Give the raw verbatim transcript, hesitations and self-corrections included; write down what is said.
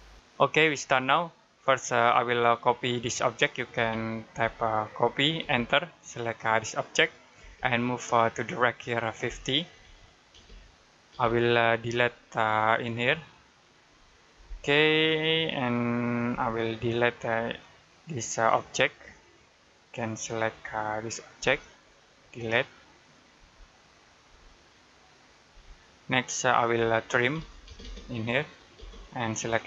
Okay, we start now. First, uh, I will uh, copy this object. You can type uh, copy, enter, select uh, this object, and move uh, to the rack here uh, fifty. I will uh, delete uh, in here. Okay, and I will delete uh, this uh, object. You can select uh, this object, delete. Next, uh, I will uh, trim in here and select